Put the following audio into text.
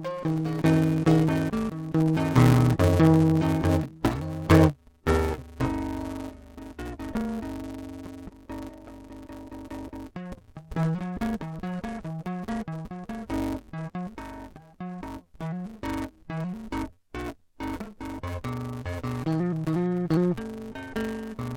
(no speech)